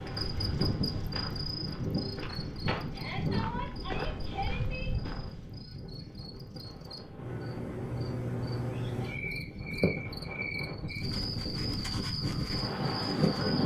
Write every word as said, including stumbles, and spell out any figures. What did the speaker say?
(no speech)